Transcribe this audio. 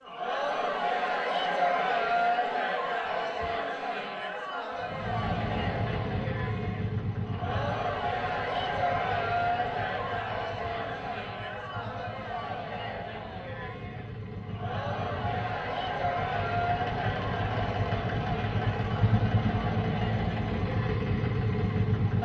(no speech)